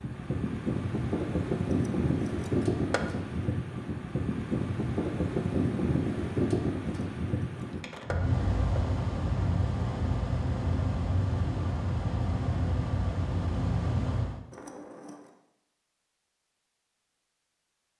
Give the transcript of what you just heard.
(no speech)